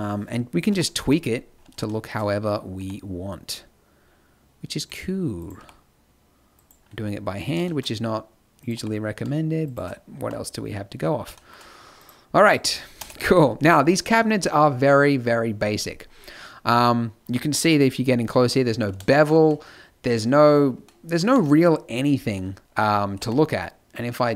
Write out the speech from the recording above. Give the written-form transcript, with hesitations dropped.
And we can just tweak it to look however we want, which is cool. Doing it by hand, which is not usually recommended, but what else do we have to go off? All right, cool. Now, these cabinets are very, very basic. You can see that if you're getting close here, there's no bevel, there's no real anything to look at. And if I